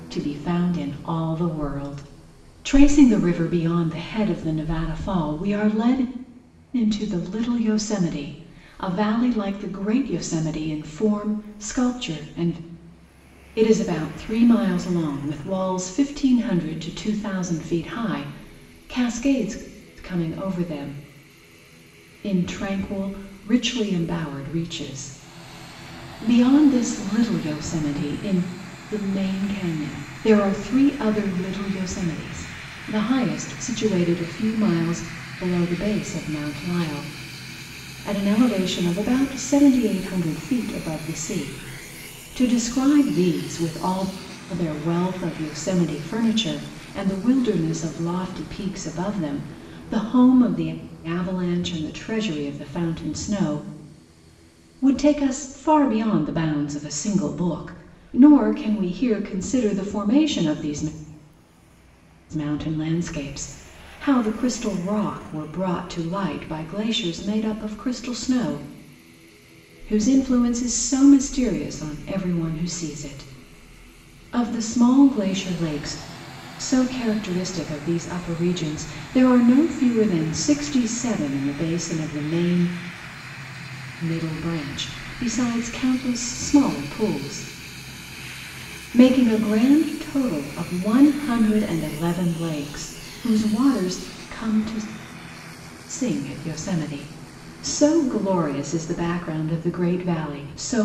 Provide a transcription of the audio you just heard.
to be found in all the world. Tracing the river beyond the head of the Nevada Fall, we are led into the Little Yosemite, a valley like the Great Yosemite in form, sculpture, and it is about 3 miles long, with walls 1,500 to 2,000 feet high, cascades coming over them in tranquil, richly embowered reaches. Beyond this Little Yosemite, in the main canyon, there are 3 other Little Yosemites, the highest situated a few miles below the base of Mount Lyell, at an elevation of about 7,800 feet above the sea. To describe these with all their wealth of Yosemite furniture and the wilderness of lofty peaks above them, the home of the avalanche and the treasury of the fountain snow, would take us far beyond the bounds of a single book, nor can we here consider the formation of these mountain landscapes, how the crystal rock were brought to light by glaciers made up of crystal snow, whose influence is so mysterious on everyone who sees it. Of the small glacier lakes, so characteristic of these upper regions, there are no fewer than 67 in the basin of the main middle branch, besides countless smaller pools, making a grand total of 111 lakes, whose waters come to sing at Yosemite. So glorious is the background of the Great Valley, so